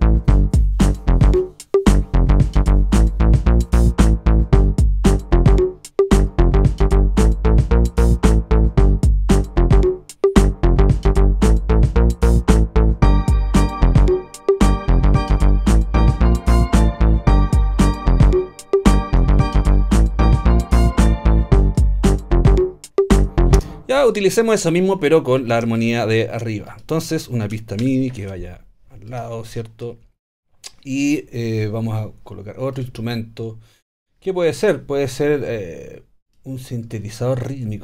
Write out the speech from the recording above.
Utilicemos eso mismo pero con la armonía de arriba. Entonces una pista MIDI que vaya al lado, ¿cierto? Y vamos a colocar otro instrumento que puede ser un sintetizador rítmico.